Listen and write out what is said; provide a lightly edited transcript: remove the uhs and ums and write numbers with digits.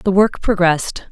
The work progressed.